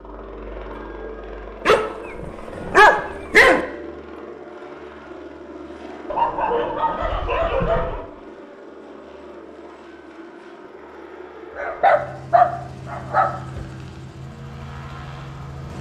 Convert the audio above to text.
(no speech)